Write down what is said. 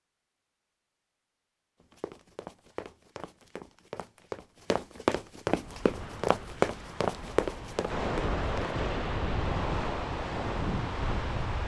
(no speech)